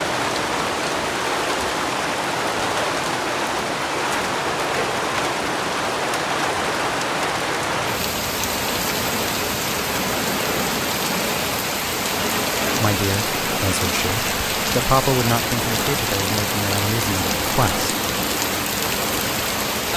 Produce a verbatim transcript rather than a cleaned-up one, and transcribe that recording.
My dear, answered she, that Papa would not think me capable of making a reasonable request.